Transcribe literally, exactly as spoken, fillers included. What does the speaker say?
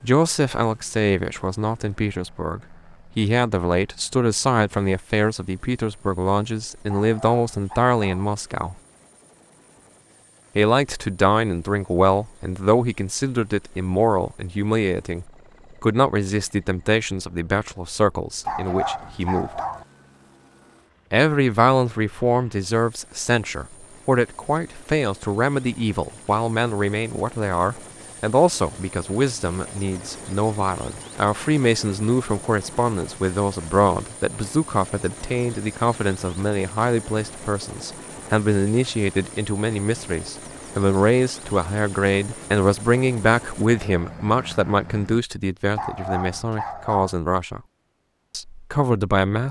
Joseph Alexeyevich was not in Petersburg. He had of late stood aside from the affairs of the Petersburg lodges and lived almost entirely in Moscow. He liked to dine and drink well, and though he considered it immoral and humiliating, could not resist the temptations of the bachelor circles in which he moved. Every violent reform deserves censure, for it quite fails to remedy evil while men remain what they are, and also because wisdom needs no violence. Our Freemasons knew from correspondence with those abroad that Bezúkhov had obtained the confidence of many highly placed persons, had been initiated into many mysteries, had been raised to a higher grade, and was bringing back with him much that might conduce to the advantage of the Masonic cause in Russia. Covered by a mass